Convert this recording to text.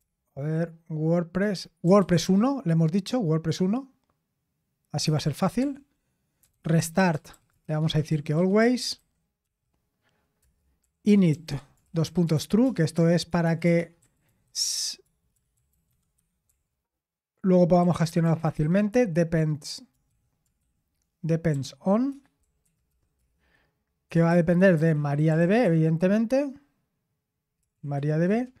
A ver, WordPress 1, le hemos dicho, WordPress 1. Así va a ser fácil. Restart, le vamos a decir que always. Init, true, que esto es para que luego podamos gestionar fácilmente. Depends on, que va a depender de MariaDB, evidentemente. MariaDB.